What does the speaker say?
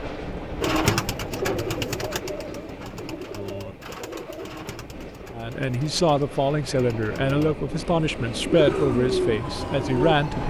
And he saw the falling cylinder, and a look of astonishment spread over his face as he ran to